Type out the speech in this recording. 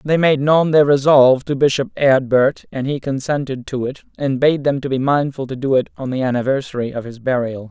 They made known their resolve to Bishop Eadbert, and he consented to it, and bade them to be mindful to do it on the anniversary of his burial.